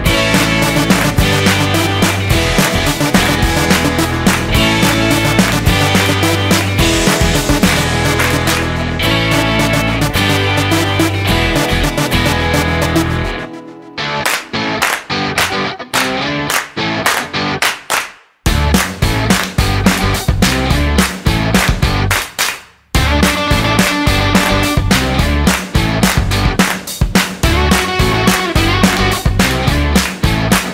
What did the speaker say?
(no speech)